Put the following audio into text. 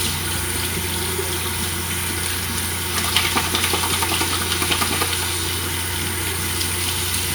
(no speech)